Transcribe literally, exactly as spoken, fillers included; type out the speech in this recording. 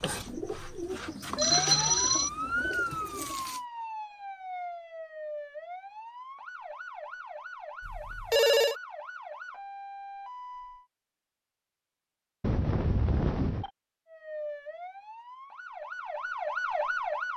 (no speech)